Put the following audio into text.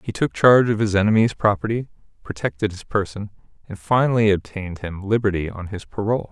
He took charge of his enemy's property, protected his person, and finally obtained him liberty on his parole.